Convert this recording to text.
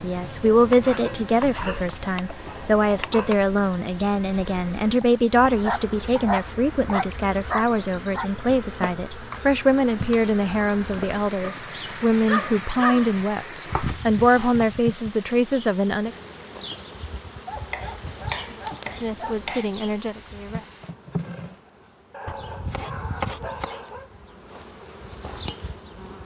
Yes, we will visit it together for the first time, though I have stood there alone again and again, and her baby daughter used to be taken there frequently to scatter flowers over it and play beside it. Fresh women appeared in the harems of the elders, women who pined and wept, and bore upon their faces the traces of an Smith was sitting energetically erect.